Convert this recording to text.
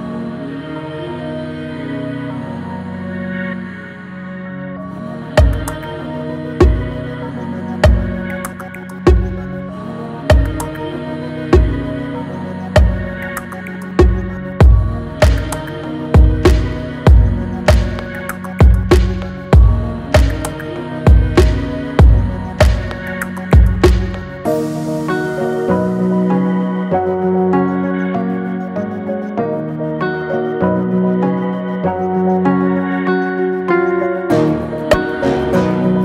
(no speech)